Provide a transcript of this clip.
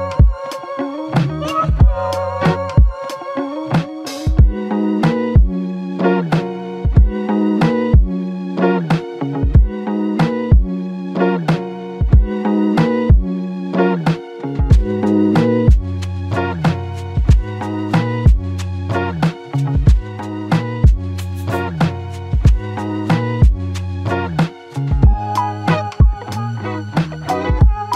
(no speech)